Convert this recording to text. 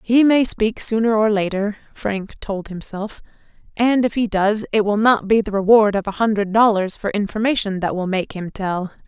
He may speak sooner or later, Frank told himself, and if he does, it will not be the reward of $100 for information that will make him tell.